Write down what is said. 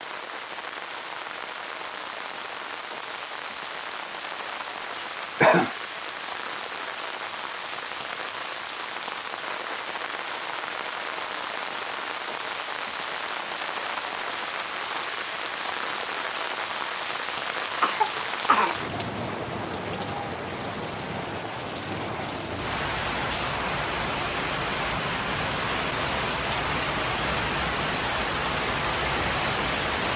(no speech)